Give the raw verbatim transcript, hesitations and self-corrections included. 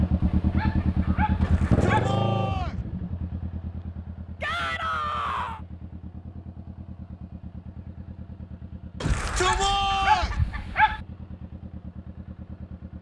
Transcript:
Two more!